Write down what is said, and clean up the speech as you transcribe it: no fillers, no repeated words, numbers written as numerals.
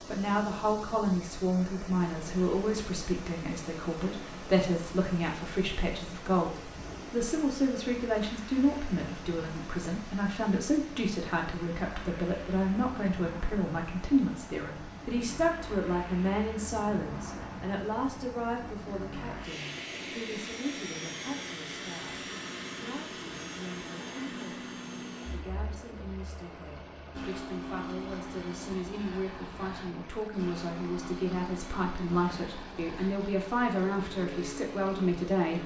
But now the whole colony swarmed with miners who were always prospecting, as they called it, that is, looking out for fresh patches of gold. The civil service regulations do not permit of duelling in prison, and I found it so deuced hard to work up to the billet that I am not going to imperil my continuance therein. But he stuck to it like a man in silence, and at last arrived before the captain, whom he saluted in the handsomest style. Nike named Matumbo the garrison in Musteke, which Dunfava always did as soon as any work or fighting or talking was over, was to get out his pipe and light it. And there'll be a $5 after if you stick well to me today.